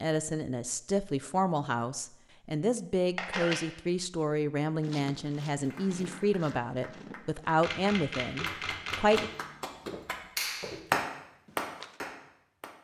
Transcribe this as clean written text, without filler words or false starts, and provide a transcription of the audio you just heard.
Edison in a stiffly formal house, and this big, cozy, 3-story rambling mansion has an easy freedom about it, without and within, quite